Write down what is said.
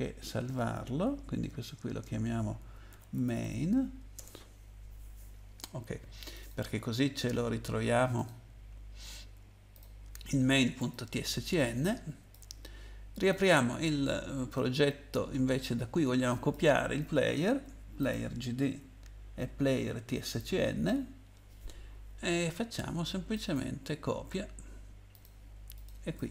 e salvarlo, quindi questo qui lo chiamiamo main, ok, perché così ce lo ritroviamo in main.tscn. Riapriamo il progetto, invece da qui vogliamo copiare il player gd e player tscn, e facciamo semplicemente copia, e qui